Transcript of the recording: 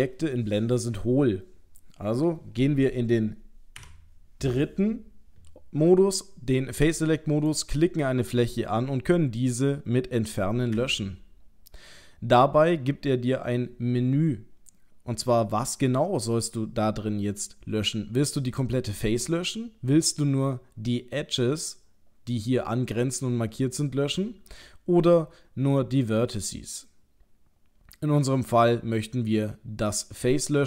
Objekte in Blender sind hohl. Also gehen wir in den dritten Modus, den Face Select Modus, klicken eine Fläche an und können diese mit Entfernen löschen. Dabei gibt er dir ein Menü. Und zwar, was genau sollst du da drin jetzt löschen? Willst du die komplette Face löschen? Willst du nur die Edges, die hier angrenzen und markiert sind, löschen? Oder nur die Vertices? In unserem Fall möchten wir das Face löschen.